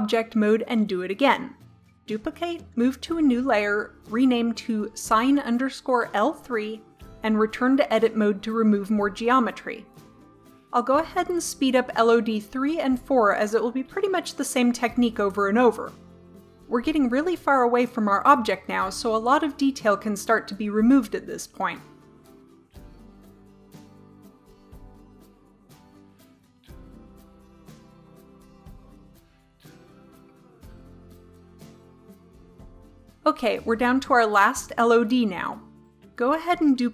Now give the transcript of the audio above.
object mode and do it again. Duplicate, move to a new layer, rename to Sine_L3, and return to edit mode to remove more geometry. I'll go ahead and speed up LOD 3 and 4 as it will be pretty much the same technique over and over. We're getting really far away from our object now, so a lot of detail can start to be removed at this point. Okay, we're down to our last LOD now. Go ahead and duplicate